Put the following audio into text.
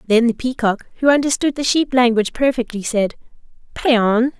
Then the peacock, who understood the sheep language perfectly, said, "Paon."